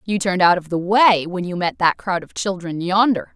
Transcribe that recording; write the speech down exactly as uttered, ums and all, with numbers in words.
You turned out of the way when you met that crowd of children yonder.